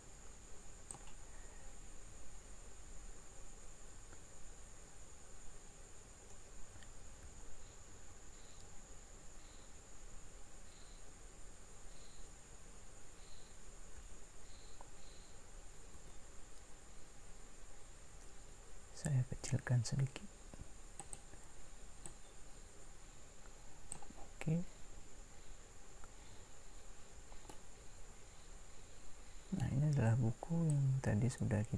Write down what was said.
Saya kecilkan sedikit. Oke. Nah, ini adalah buku yang tadi sudah kita